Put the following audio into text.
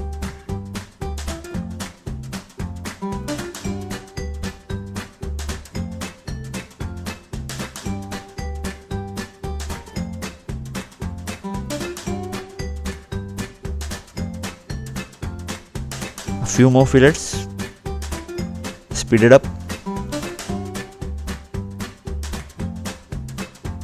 A few more fillets. Speed it up.